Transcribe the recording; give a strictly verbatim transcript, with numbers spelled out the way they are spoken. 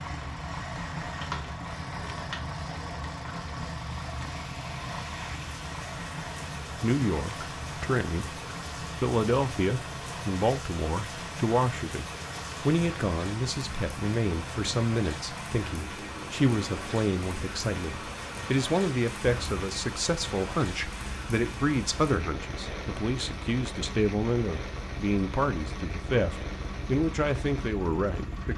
New York, train, Philadelphia, and Baltimore to Washington. When he had gone, Missus Pett remained for some minutes thinking. She was aflame with excitement. It is one of the effects of a successful hunch that it breeds other hunches. The police accused the stablemen of being parties to the theft, in which I think they were right. The